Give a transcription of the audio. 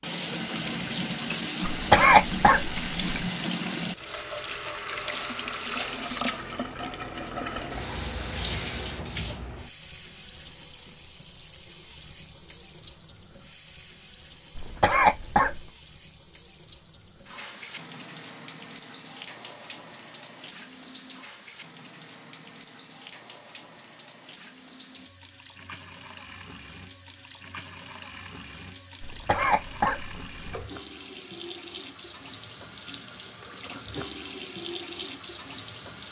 (no speech)